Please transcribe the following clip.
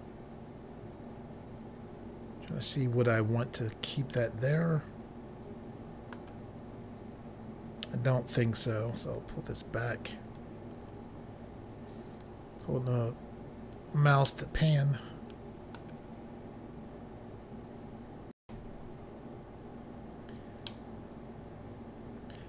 Trying to see, would I want to keep that there? I don't think so. So I'll pull this back. Hold the mouse to pan.